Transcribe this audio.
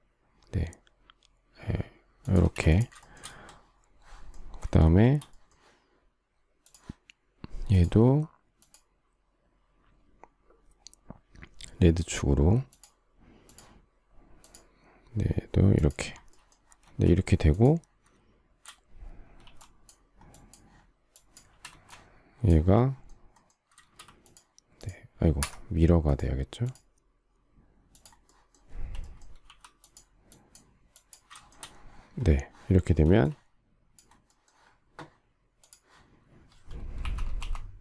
네, 이렇게. 그 다음에 얘도 레드 축으로, 네, 또 이렇게, 네, 이렇게 되고, 얘가, 네, 아이고, 미러가 돼야겠죠? 네, 이렇게 되면